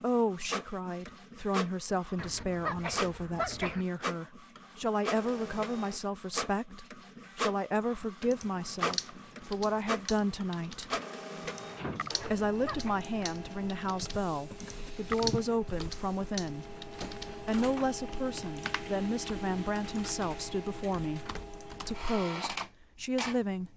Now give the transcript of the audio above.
"Oh!" she cried, throwing herself in despair on a sofa that stood near her, "shall I ever recover my self respect? Shall I ever forgive myself for what I have done to night?" As I lifted my hand to ring the house bell, the door was opened from within, and no less a person than Mr. Van Brandt himself stood before me. "To close. She is living.